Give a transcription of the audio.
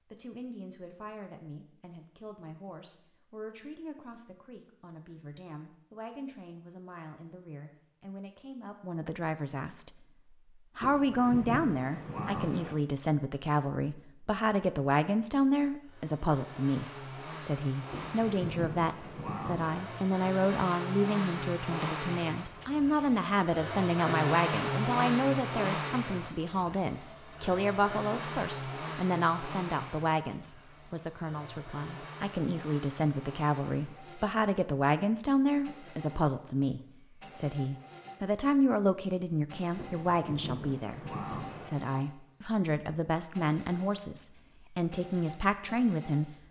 The 2 Indians who had fired at me and had killed my horse were retreating across the creek on a beaver dam. The wagon train was a mile in the rear, and when it came up, one of the drivers asked, "How are we going down there? I can easily descend with the cavalry, but how to get the wagons down there is a puzzle to me," said he. "No danger of that," said I, and then I rode on, leaving him to return to the command. "I am not in the habit of sending out my wagons until I know that there is something to be hauled in. Kill your buffaloes first, and then I'll send out the wagons," was the colonel's reply. "I can easily descend with the cavalry, but how to get the wagons down there is a puzzle to me," said he. "By the time you are located in your camp, your wagons shall be there," said I. 500 of the best men and horses, and taking his pack train with him,